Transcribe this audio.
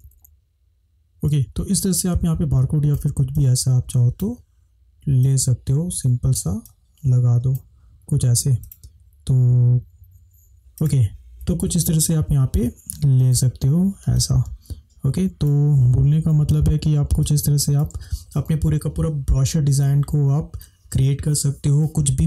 Okay, तो इस तरह से आप यहाँ पे बारकोड या फिर कुछ भी ऐसा आप चाहो तो ले सकते हो, सिंपल सा लगा दो कुछ ऐसे। तो ओके, तो कुछ इस तरह से आप यहाँ पे ले सकते हो ऐसा। ओके, तो बोलने का मतलब है कि आप कुछ इस तरह से आप अपने पूरे का पूरा ब्रोशर डिज़ाइन को आप क्रिएट कर सकते हो, कुछ भी